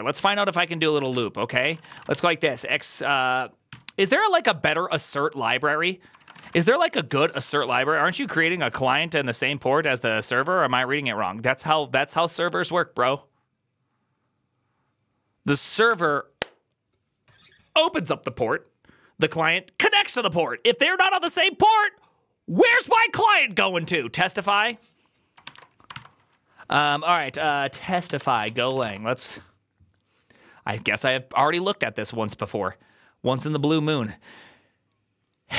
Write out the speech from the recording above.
Let's find out if I can do a little loop, okay? Let's go like this. Is there like a better assert library? Is there like a good assert library? Aren't you creating a client in the same port as the server? Or am I reading it wrong? That's how servers work, bro. The server opens up the port. The client connects to the port. If they're not on the same port, where's my client going to? Testify? All right, testify, Golang. I guess I have already looked at this once before. Once in the blue moon.